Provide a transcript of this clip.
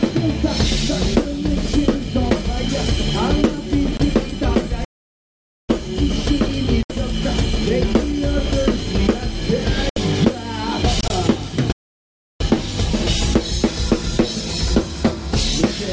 (no speech)